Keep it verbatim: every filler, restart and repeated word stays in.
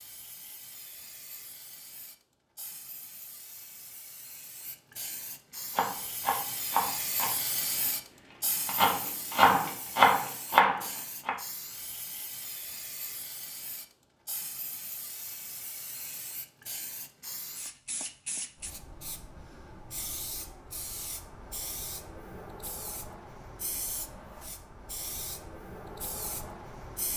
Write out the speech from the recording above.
(no speech)